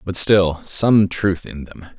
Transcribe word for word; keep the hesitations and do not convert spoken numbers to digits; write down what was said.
but still some truth in them.